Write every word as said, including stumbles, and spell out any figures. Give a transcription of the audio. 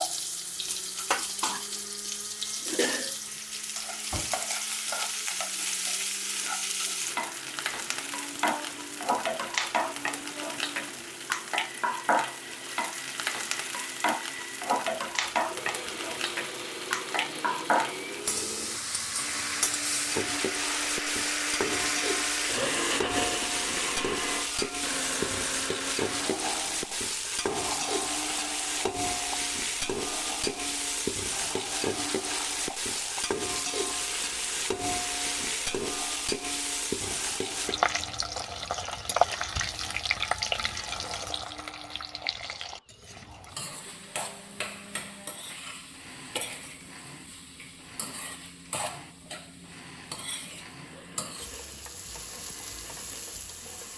(no speech)